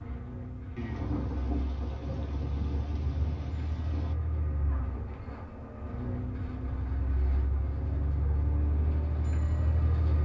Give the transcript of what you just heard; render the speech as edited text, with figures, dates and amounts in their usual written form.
(no speech)